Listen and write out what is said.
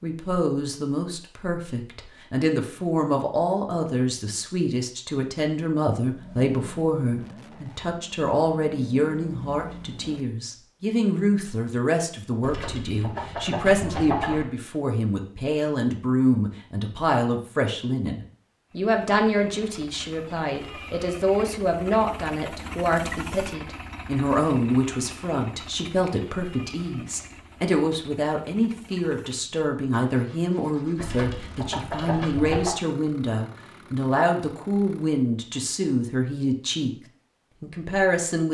repose the most perfect, and in the form of all others the sweetest to a tender mother, lay before her, and touched her already yearning heart to tears. Giving Reuther the rest of the work to do, she presently appeared before him with pail and broom and a pile of fresh linen. "You have done your duty," she replied. "It is those who have not done it who are to be pitied." In her own, which was front, she felt at perfect ease, and it was without any fear of disturbing either him or Reuther that she finally raised her window and allowed the cool wind to soothe her heated cheek. In comparison with